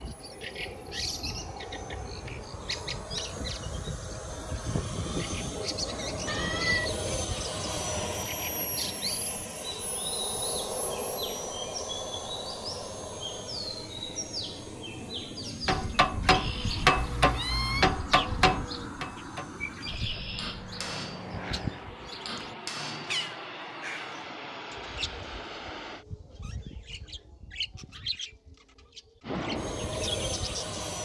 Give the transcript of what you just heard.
(no speech)